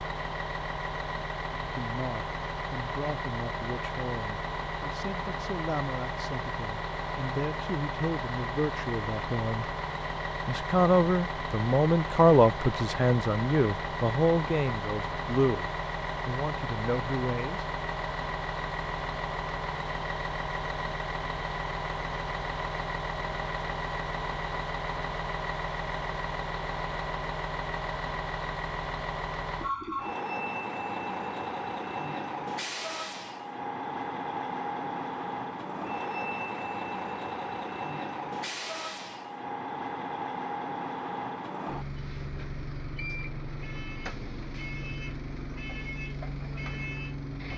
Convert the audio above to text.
Do not and brought them that rich horn, and said that Sir Lamorak sent it him, and thereto he told him the virtue of that horn. Miss Conover, the moment Karlov puts his hands on you, the whole game goes blue. I want you to note her ways.